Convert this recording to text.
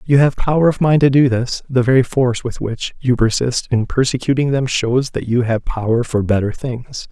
You have power of mind to do this. The very force with which you persist in persecuting them shows that you have power for better things.